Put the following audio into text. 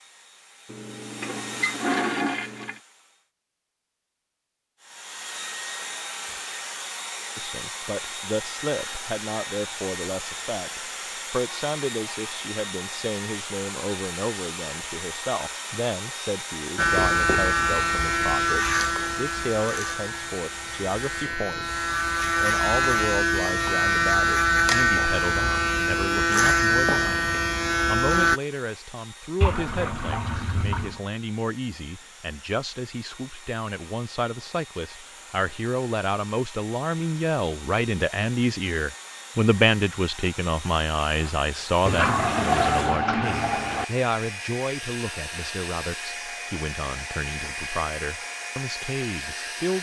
But the slip had not therefore the less effect, for it sounded as if she had been saying his name over and over again to herself. Then, said Hughes, drawing a telescope from his pocket, this hill is henceforth Geography Point, and all the world lies round about it. And he pedaled on, never looking up nor behind him. A moment later, as Tom threw up his headplanes to make his landing more easy, and just as he swooped down at one side of the cyclist, our hero let out a most alarming yell right into Andy's ear. When the bandage was taken off my eyes, I saw that he was in a large pain. They are a joy to look at, Mr. Roberts, he went on, turning to the proprietor. Enormous caves, filled